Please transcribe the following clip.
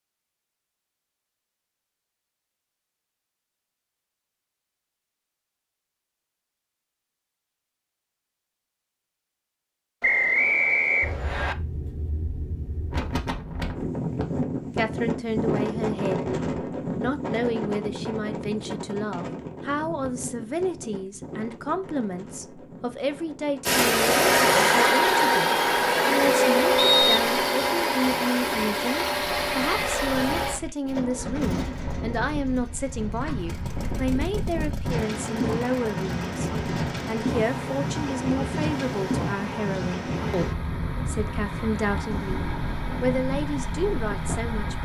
Catherine turned away her head, not knowing whether she might venture to laugh. How are the civilities and compliments of everyday time perhaps you are not sitting in this room, and I am not sitting by you. They made their appearance in the lower rooms, and here fortune is more favourable to our heroine, said Catherine doubtingly. Where the ladies do write so much